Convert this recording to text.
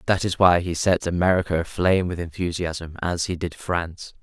That is why he sets America aflame with enthusiasm, as he did France.